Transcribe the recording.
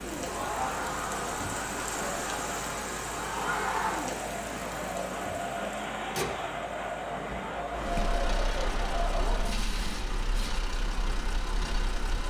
(no speech)